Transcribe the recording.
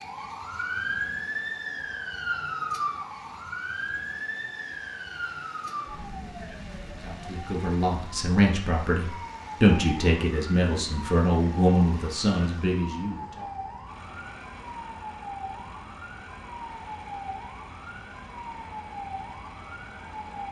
Look over lots and ranch property. Don't you take it as meddlesome for an old woman with a son as big as you.